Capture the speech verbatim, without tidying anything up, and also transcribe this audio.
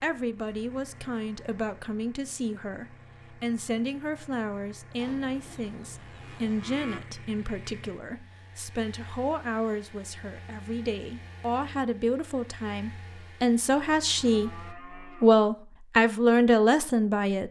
Everybody was kind about coming to see her and sending her flowers and nice things, and Janet, in particular, spent whole hours with her every day. All had a beautiful time, and so has she. Well, I've learned a lesson by it.